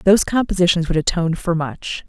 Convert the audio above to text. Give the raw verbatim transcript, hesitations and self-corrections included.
Those compositions would atone for much.